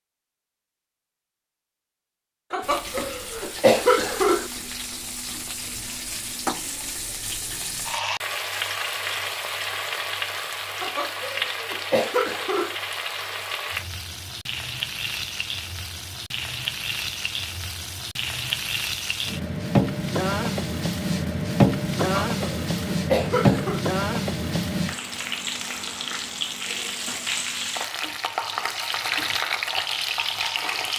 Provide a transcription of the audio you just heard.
(no speech)